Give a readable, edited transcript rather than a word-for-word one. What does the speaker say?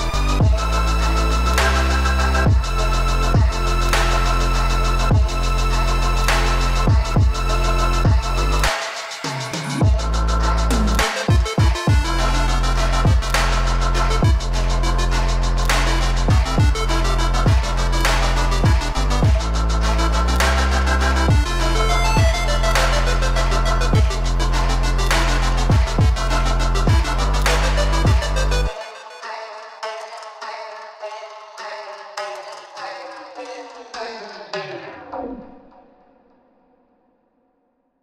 (no speech)